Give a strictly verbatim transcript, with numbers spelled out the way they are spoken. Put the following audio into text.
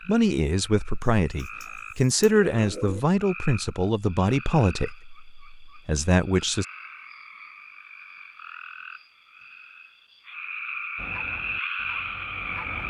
Money is, with propriety, considered as the vital principle of the body politic, as that which